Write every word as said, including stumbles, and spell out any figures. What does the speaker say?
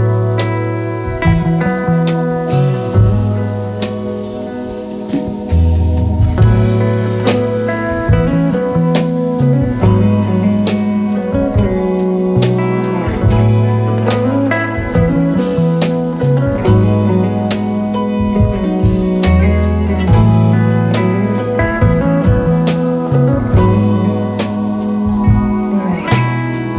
(no speech)